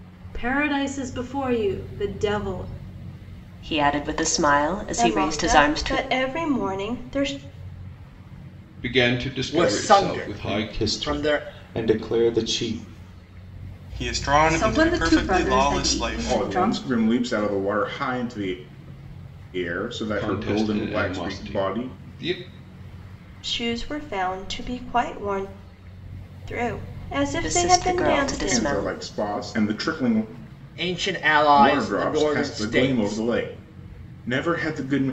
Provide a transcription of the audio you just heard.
Paradise is before you, the devil, he added with a smile as he raised his arms to... But every morning there's... began to discover itself with high kissed from there and declared that she... He is drawn into a perfectly lawless life. Grim leaps out of the water high into the air so that her golden wax-streaked body... Shoes were found to be quite worn through, as if they had been danced in. Like spots, and the trickling ancient allies, water drops cast the gleam over the lake. Never had the good